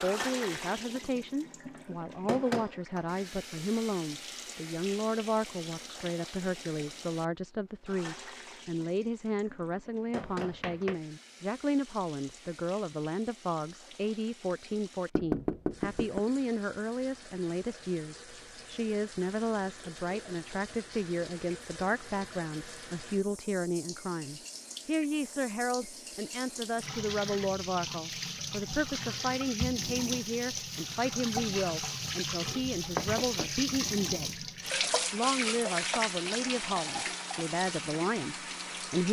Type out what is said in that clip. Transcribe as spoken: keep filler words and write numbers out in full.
Boldly and without hesitation, while all the watchers had eyes but for him alone, the young Lord of Arkle walked straight up to Hercules, the largest of the three, and laid his hand caressingly upon the shaggy mane. Jacqueline of Holland, the girl of the Land of Fogs, A D fourteen fourteen. Happy only in her earliest and latest years, she is, nevertheless, a bright and attractive figure against the dark background of feudal tyranny and crime. Hear ye, Sir Harold, and answer thus to the rebel Lord of Arkle. For the purpose of fighting him came we here, and fight him we will, until he and his rebels are beaten and dead. Long live our sovereign Lady of Holland, Lebaz of the Lion,